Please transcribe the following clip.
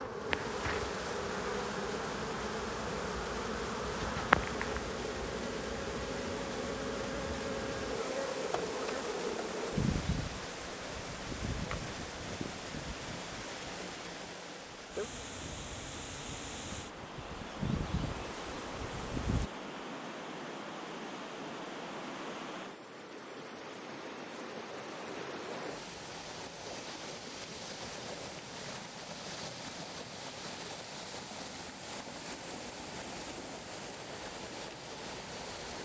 (no speech)